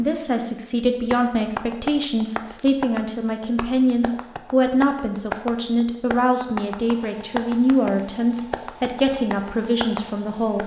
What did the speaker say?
This I succeeded beyond my expectations, sleeping until my companions, who had not been so fortunate, aroused me at daybreak to renew our attempts at getting up provisions from the hall.